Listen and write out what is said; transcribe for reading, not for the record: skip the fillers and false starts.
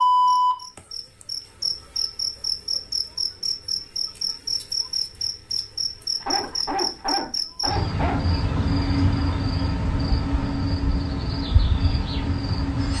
(no speech)